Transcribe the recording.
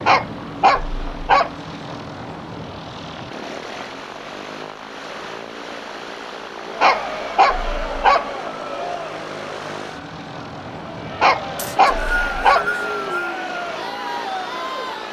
(no speech)